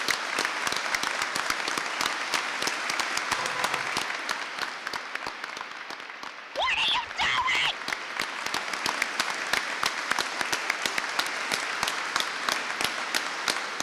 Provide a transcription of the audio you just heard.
(no speech)